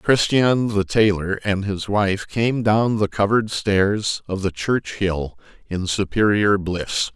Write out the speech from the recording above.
Christian the tailor and his wife came down the covered stairs of the church hill in superior bliss.